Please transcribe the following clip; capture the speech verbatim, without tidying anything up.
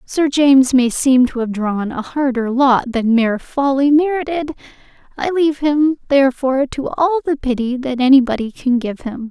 Sir James may seem to have drawn a harder lot than mere folly merited. I leave him, therefore, to all the pity that anybody can give him.